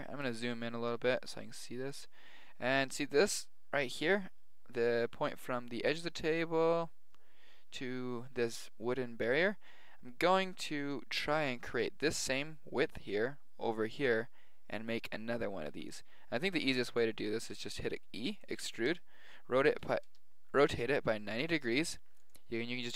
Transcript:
I'm going to zoom in a little bit so I can see this. And see this right here, the point from the edge of the table to this wooden barrier. I'm going to try and create this same width here over here and make another one of these. I think the easiest way to do this is just hit E, extrude, rotate it by 90 degrees. You can just